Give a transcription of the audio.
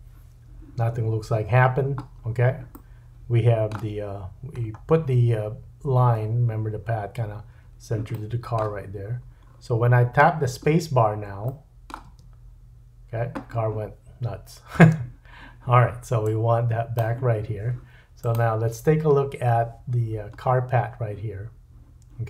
nothing looks like happened. Okay, we have the we put the line, remember the pad kind of centered to the car right there. So when I tap the space bar now, okay, the car went nuts. All right, so we want that back right here. So now let's take a look at the car path right here.